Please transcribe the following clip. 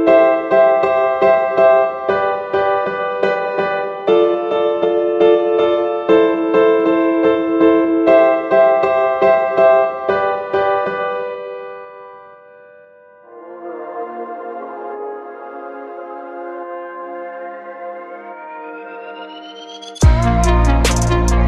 (no speech)